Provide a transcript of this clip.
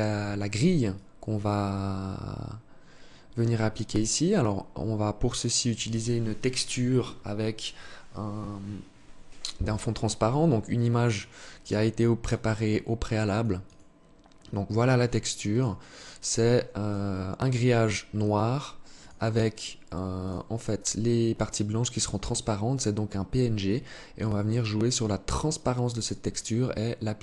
la grille qu'on va venir appliquer ici. Alors on va pour ceci utiliser une texture avec un fond transparent, donc une image qui a été préparée au préalable. Donc voilà la texture, c'est un grillage noir avec en fait les parties blanches qui seront transparentes, c'est donc un PNG, et on va venir jouer sur la transparence de cette texture et l'appliquer